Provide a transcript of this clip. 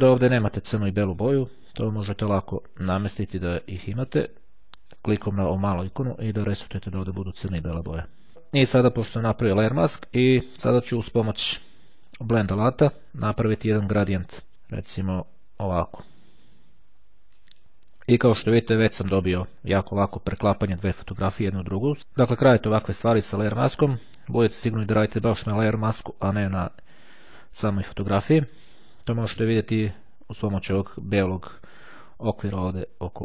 da ovdje nemate crnu i belu boju, to možete lako namestiti da ih imate klikom na ovu malu ikonu i da resetujete da ovdje budu crna i bela boja. I sada, pošto sam napravio layer mask, i sada ću uz pomoć blend alata napraviti jedan gradijent, recimo ovako. I kao što vidite, već sam dobio jako lako preklapanje dve fotografije jednu u drugu. Dakle, kad radite ovakve stvari sa layer maskom, budete sigurni da radite baš na layer masku, a ne na samoj fotografiji. To možete vidjeti uz pomoć ovog belog okvira ovdje oko